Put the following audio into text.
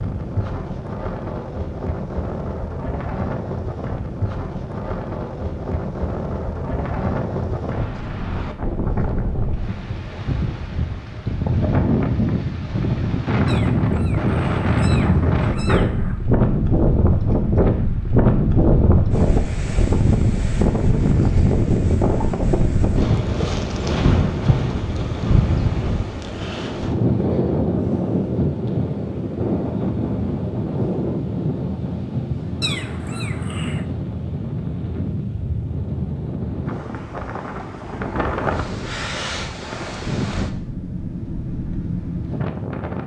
(no speech)